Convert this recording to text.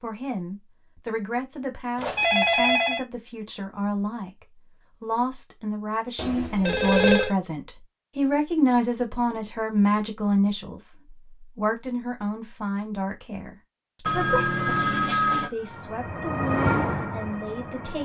For him the regrets of the past and the chances of the future are alike lost in the ravishing and absorbing present. He recognizes upon it her magical initials, worked in her own fine dark hair. They swept the room and laid the table.